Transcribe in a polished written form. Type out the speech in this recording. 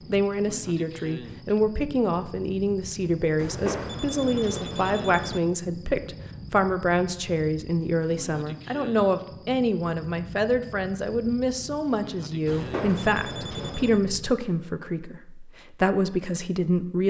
They were in a cedar tree, and were picking off and eating the cedar berries as busily as the 5 waxwings had picked Farmer Brown's cherries in the early summer. "I don't know of any one of my feathered friends I would miss so much as you." In fact, Peter mistook him for Creaker. That was because he didn't really